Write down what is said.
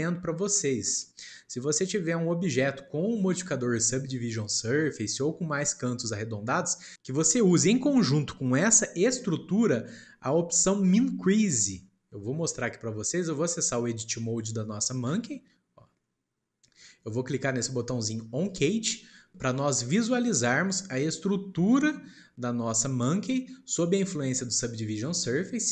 para vocês. Se você tiver um objeto com um modificador Subdivision Surface ou com mais cantos arredondados, que você use em conjunto com essa estrutura a opção Mincrease. Eu vou mostrar aqui para vocês, eu vou acessar o Edit Mode da nossa Monkey. Eu vou clicar nesse botãozinho On Cage para nós visualizarmos a estrutura da nossa Monkey sob a influência do Subdivision Surface.